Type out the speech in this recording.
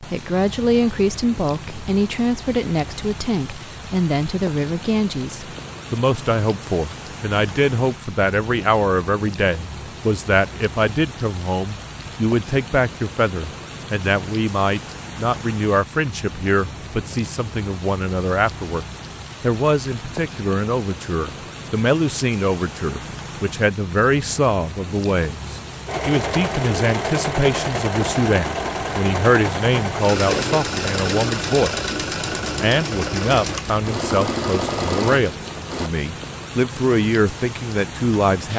It gradually increased in bulk, and he transferred it next to a tank, and then to the river Ganges. The most I hoped for, and I did hope for that every hour of every day, was that if I did come home, you would take back your feather, and that we might not renew our friendship here, but see something of one another afterward. There was in particular an overture, the Melusine overture, which had the very sob of the waves. He was deep in his anticipations of the Soudan, when he heard his name called out softly in a woman's voice, and, looking up, found himself close to the rails. For me, lived through a year thinking that two lives